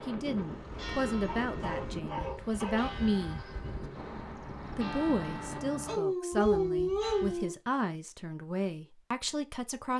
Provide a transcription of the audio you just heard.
He didn't. 'Twasn't about that, Jane. 'Twas about me. The boy still spoke sullenly, with his eyes turned away. Actually cuts across